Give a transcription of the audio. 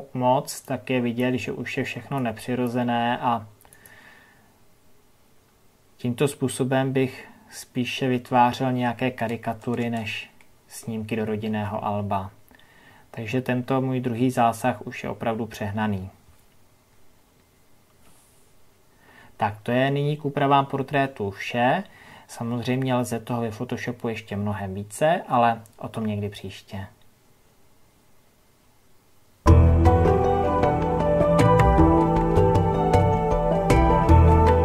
moc, tak je vidět, že už je všechno nepřirozené a tímto způsobem bych spíše vytvářel nějaké karikatury než snímky do rodinného alba. Takže tento můj druhý zásah už je opravdu přehnaný. Tak to je nyní k úpravám portrétu vše. Samozřejmě lze toho ve Photoshopu ještě mnohem více, ale o tom někdy příště.